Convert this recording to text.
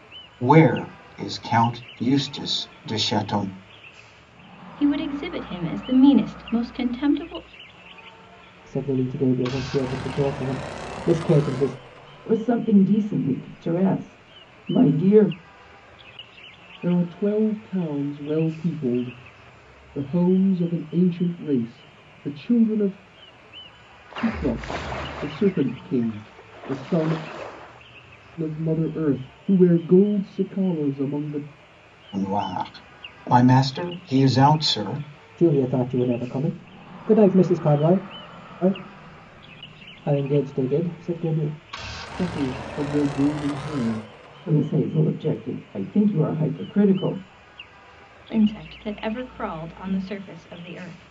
Where is Count Eustace de Chaton? He would exhibit him as the meanest, most contemptible, said the lieutenant as she opened the door for him. This paper was something decently picturesque. My dear, there are 12 towns well peopled, the homes of an ancient race, the children of Cyclops, the Serpent King, the son of Mother Earth, who wear gold cicalas among the... Noir. My master, he is out, sir. Julia thought you were never coming. Good night, Mrs. Conroy. I'll engage they did, said Gabriel. Thank you for your golden hair. Miss Hazel objected. I think you are hypercritical. Insect that ever crawled on the surface of the earth.